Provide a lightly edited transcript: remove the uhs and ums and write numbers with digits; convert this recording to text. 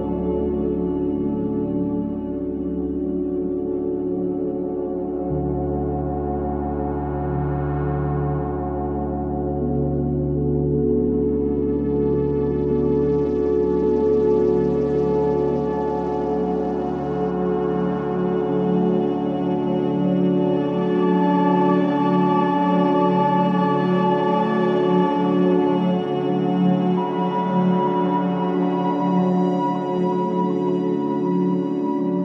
(no speech)